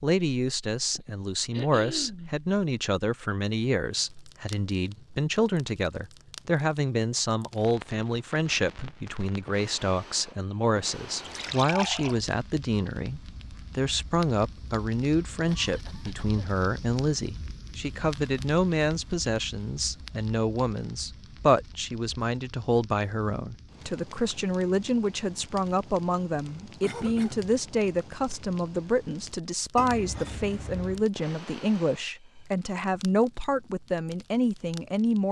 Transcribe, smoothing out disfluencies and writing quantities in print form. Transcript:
Lady Eustace and Lucy Morris had known each other for many years, had indeed been children together, there having been some old family friendship between the Greystocks and the Morrises. While she was at the deanery, there sprung up a renewed friendship between her and Lizzie. She coveted no man's possessions and no woman's, but she was minded to hold by her own. To the Christian religion which had sprung up among them, it being to this day the custom of the Britons to despise the faith and religion of the English, and to have no part with them in anything any more